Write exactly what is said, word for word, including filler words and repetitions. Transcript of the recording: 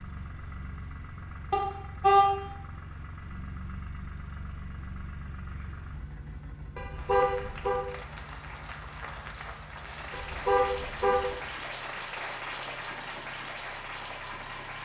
(no speech)